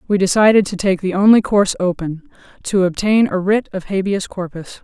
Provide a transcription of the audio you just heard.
we decided to take the only course open, to obtain a writ of habeas corpus.